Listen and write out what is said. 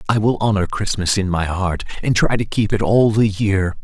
I will honor Christmas in my heart and try to keep it all the year.